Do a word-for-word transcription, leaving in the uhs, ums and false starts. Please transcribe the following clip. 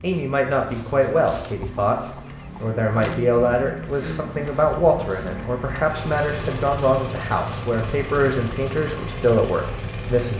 Amy might not be quite well, Katie thought. Or there might be a matter with something about Walter in it, or perhaps matters had gone wrong at the house, where paperers and painters were still at work. Missus